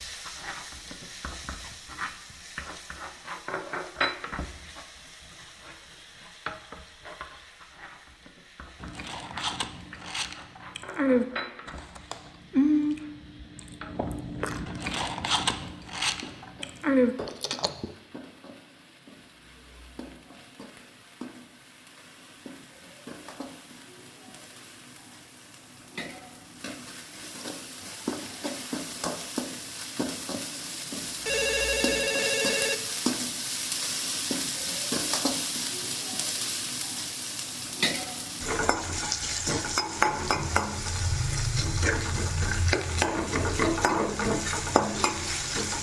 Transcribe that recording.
(no speech)